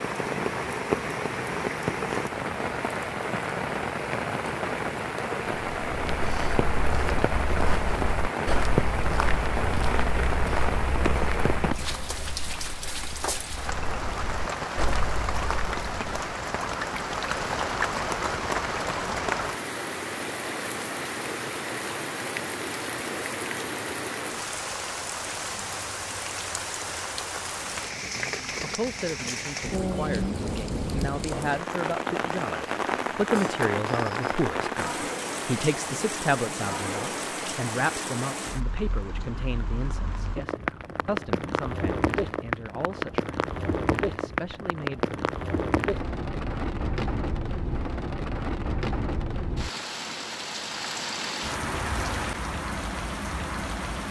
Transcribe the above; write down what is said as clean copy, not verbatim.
A full set of nutrients is required in this game, and now be had for about $50, but the materials are of the poorest kind. He takes the 6 tablets out of the box and wraps them up in the paper which contains the incense. Yes, custom in some families, and are all such recipes, specially made for the